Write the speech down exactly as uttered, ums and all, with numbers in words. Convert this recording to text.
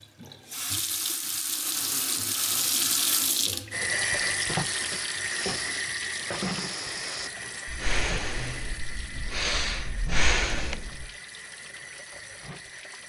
(no speech)